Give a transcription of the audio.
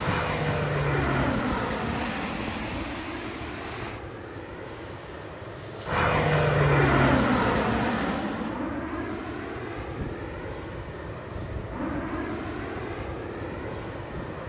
(no speech)